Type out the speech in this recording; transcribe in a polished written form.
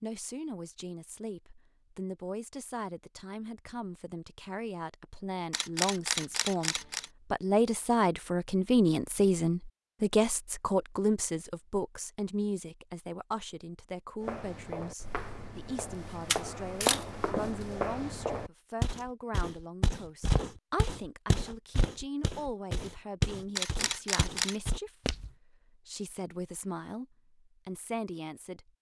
No sooner was Jean asleep than the boys decided the time had come for them to carry out a plan long since formed, but laid aside for a convenient season. The guests caught glimpses of books and music as they were ushered into their cool bedrooms. The eastern part of Australia runs in a long strip of fertile ground along the coast. I think I shall keep Jean always if her being here keeps you out of mischief, she said with a smile, and Sandy answered,